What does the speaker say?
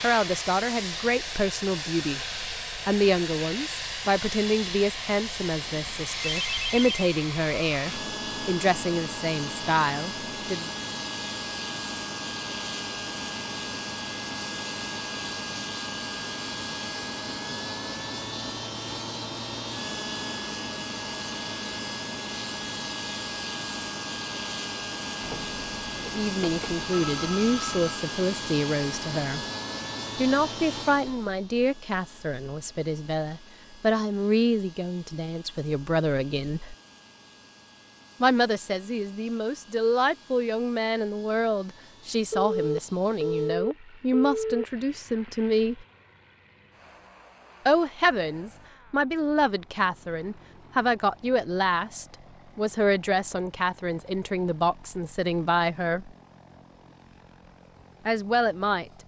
Her eldest daughter had great personal beauty, and the younger ones, by pretending to be as handsome as their sister, imitating her air, in dressing in the same style, did The evening concluded, a new source of felicity arose to her. "Do not be frightened, my dear Catherine," whispered Isabella, "but I am really going to dance with your brother again. My mother says he is the most delightful young man in the world. She saw him this morning, you know. You must introduce him to me." "Oh, heavens! My beloved Catherine, have I got you at last?" was her address on Catherine's entering the box and sitting by her. As well it might,